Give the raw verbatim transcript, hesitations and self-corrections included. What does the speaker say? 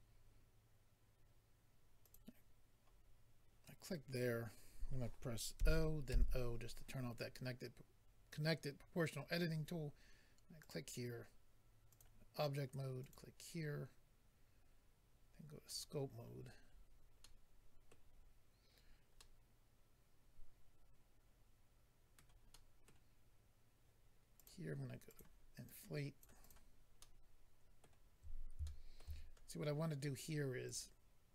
I click there. I'm going to press O, then O, just to turn off that connected connected proportional editing tool. I click here, object mode, click here, then go to scope mode. Here I'm going to go to inflate. See, what I want to do here is